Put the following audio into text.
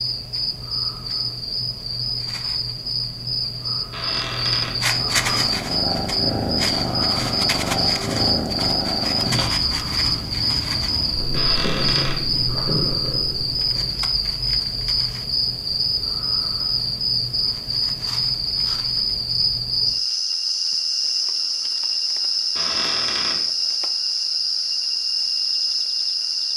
(no speech)